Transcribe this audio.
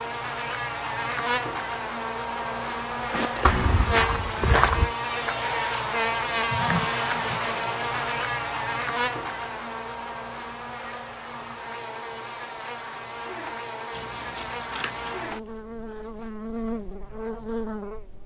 (no speech)